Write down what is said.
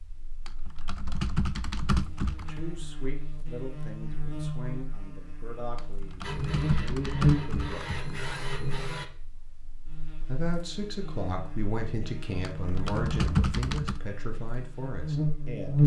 Two sweet little things would swing on the burdock leaves. About 6 o'clock, we went into camp on the margin of the famous petrified forest.